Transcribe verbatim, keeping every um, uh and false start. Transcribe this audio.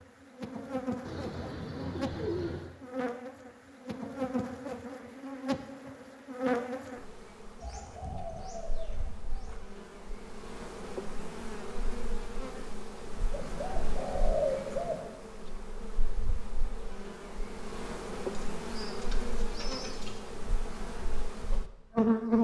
(no speech)